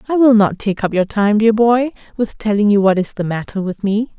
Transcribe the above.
I will not take up your time, dear boy, with telling you what is the matter with me.